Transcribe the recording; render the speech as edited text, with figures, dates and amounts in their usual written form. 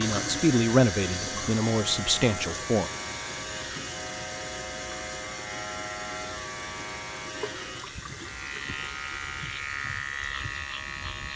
not speedily renovated in a more substantial form.